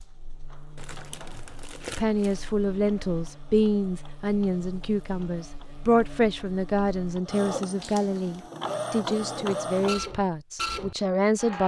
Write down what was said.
Panniers full of lentils, beans, onions and cucumbers, brought fresh from the gardens and terraces of Galilee, indigenous to its various parts, which are answered by